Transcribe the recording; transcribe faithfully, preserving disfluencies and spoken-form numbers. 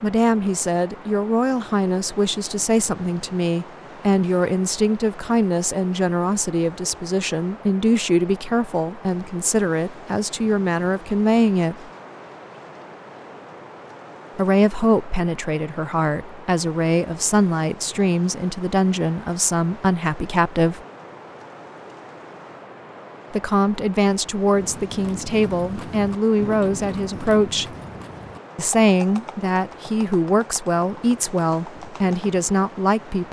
"Madame," he said, "Your Royal Highness wishes to say something to me, and your instinctive kindness and generosity of disposition induce you to be careful and considerate as to your manner of conveying it." A ray of hope penetrated her heart, as a ray of sunlight streams into the dungeon of some unhappy captive. The Comte advanced towards the king's table, and Louis rose at his approach, saying that he who works well eats well, and he does not like people